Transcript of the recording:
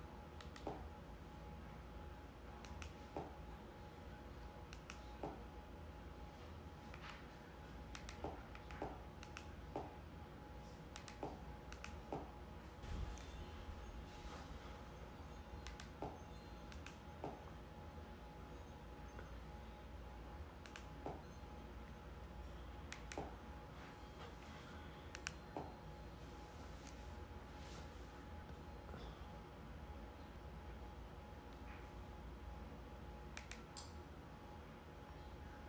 (no speech)